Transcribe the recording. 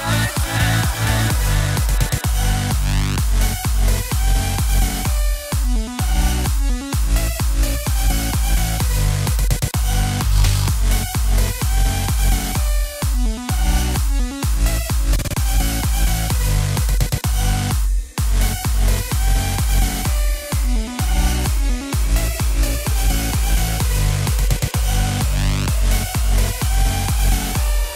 (no speech)